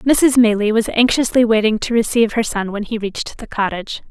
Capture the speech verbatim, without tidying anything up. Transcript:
Missus Maylie was anxiously waiting to receive her son when he reached the cottage.